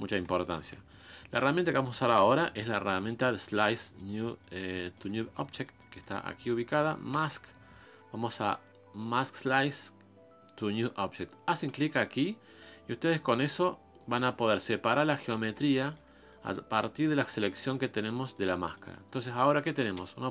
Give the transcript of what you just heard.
mucha importancia. La herramienta que vamos a usar ahora es la herramienta de Slice to New Object, que está aquí ubicada, Mask. Vamos a Mask Slice to New Object. Hacen clic aquí y ustedes con eso van a poder separar la geometría a partir de la selección que tenemos de la máscara. Entonces ahora, ¿qué tenemos? Una